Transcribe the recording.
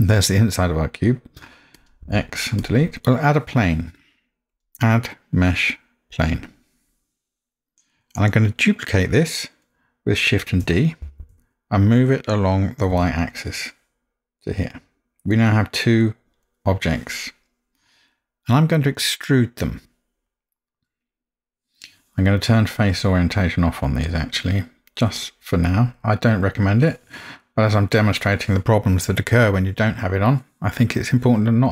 There's the inside of our cube. X and delete. We'll add a plane. Add mesh plane. And I'm going to duplicate this with Shift and D and move it along the y-axis to here. We now have two objects. And I'm going to extrude them. I'm going to turn face orientation off on these actually, just for now. I don't recommend it, but as I'm demonstrating the problems that occur when you don't have it on, I think it's important to not